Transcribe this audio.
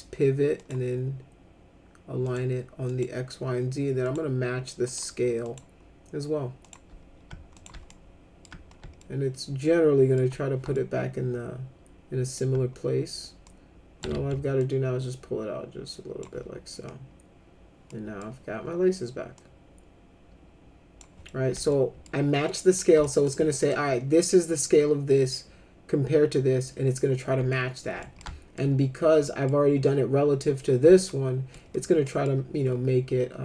pivot and then align it on the X, Y, and Z. And then I'm going to match the scale as well. And it's generally going to try to put it back in a similar place. And all I've got to do now is just pull it out just a little bit like so. And now I've got my laces back. Right, so I match the scale, so it's going to say, all right, this is the scale of this compared to this, and it's going to try to match that. And because I've already done it relative to this one, it's going to try to, you know, make it